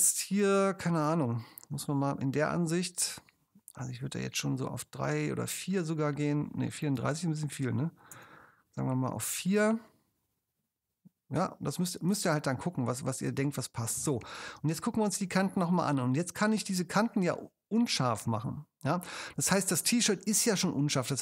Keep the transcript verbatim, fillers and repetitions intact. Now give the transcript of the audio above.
jetzt hier, keine Ahnung, muss man mal in der Ansicht, also ich würde da jetzt schon so auf drei oder vier sogar gehen. Ne, vierunddreißig ist ein bisschen viel, ne? Sagen wir mal auf vier. Ja, das müsst, müsst ihr halt dann gucken, was, was ihr denkt, was passt. So, und jetzt gucken wir uns die Kanten nochmal an. Und jetzt kann ich diese Kanten ja unscharf machen. Ja? Das heißt, das T-Shirt ist ja schon unscharf. Das